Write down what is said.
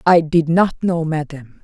I did not know, madam.